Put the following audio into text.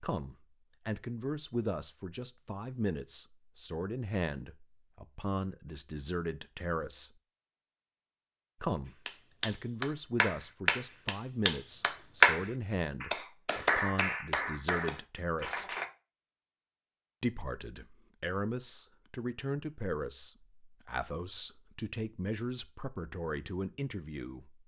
Come and converse with us for just 5 minutes, sword in hand, upon this deserted terrace. Come and converse with us for just 5 minutes, sword in hand, upon this deserted terrace. Departed Aramis to return to Paris, Athos to take measures preparatory to an interview